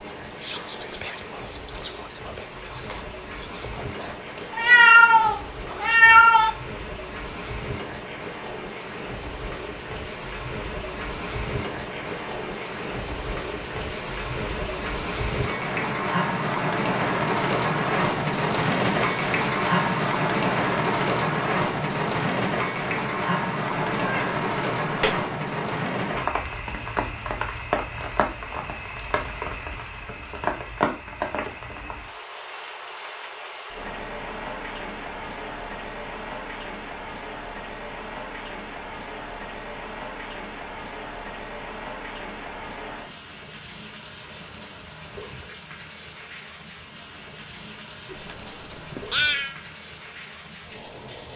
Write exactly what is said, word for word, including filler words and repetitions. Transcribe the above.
(no speech)